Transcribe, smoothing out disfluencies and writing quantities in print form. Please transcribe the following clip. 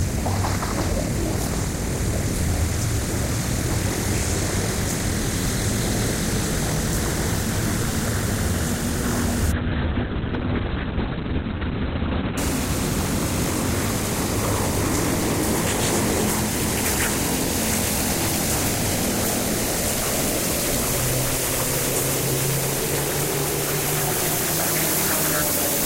(no speech)